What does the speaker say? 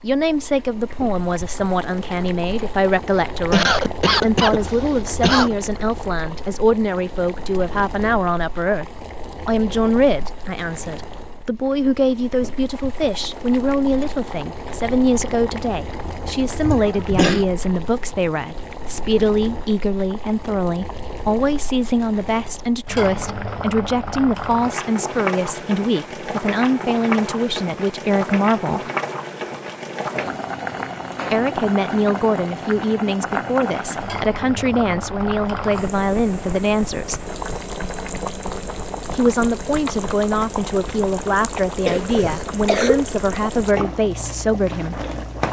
Your namesake of the poem was a somewhat uncanny maid, if I recollect aright, and thought as little of 7 years in Elfland as ordinary folk do of half an hour on upper earth. I am John Ridd, I answered, the boy who gave you those beautiful fish when you were only a little thing, 7 years ago today. She assimilated the ideas in the books they read, speedily, eagerly, and thoroughly, always seizing on the best and truest, and rejecting the false and spurious and weak with an unfailing intuition at which Eric marveled. Eric had met Neil Gordon a few evenings before this, at a country dance where Neil had played the violin for the dancers. He was on the point of going off into a peal of laughter at the idea, when a glimpse of her half-averted face sobered him.